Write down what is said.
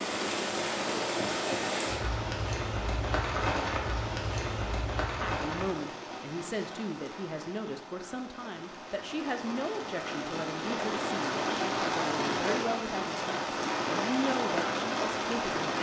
He says, too, that he has noticed for some time that she has no objection to letting Beatrice see that she can go very well without his help, and we know that she is capable of